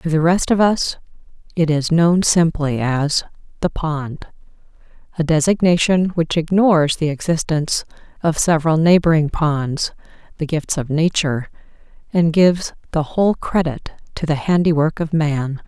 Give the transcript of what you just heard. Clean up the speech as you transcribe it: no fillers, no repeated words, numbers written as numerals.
For the rest of us, it is known simply as the pond, a designation which ignores the existence of several neighboring ponds, the gifts of nature, and gives the whole credit to the handiwork of man.